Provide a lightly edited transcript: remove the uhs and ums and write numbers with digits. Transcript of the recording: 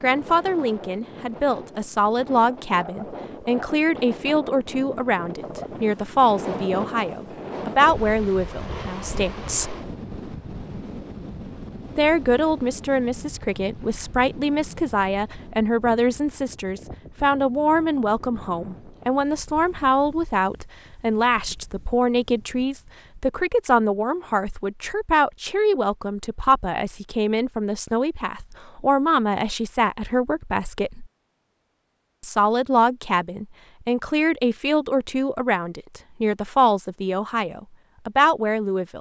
Grandfather Lincoln had built a solid log cabin and cleared a field or two around it, near the Falls of the Ohio, about where Louisville now stands. There good old Mr. and Mrs. Cricket, with sprightly Miss Keziah and her brothers and sisters, found a warm and welcome home, and when the storm howled without and lashed the poor naked trees, the crickets on the warm hearth would chirp out cheery welcome to Papa as he came in from the snowy path, or Mama as she sat at her work-basket. Solid log cabin, and cleared a field or two around it, near the Falls of the Ohio, about where Louisville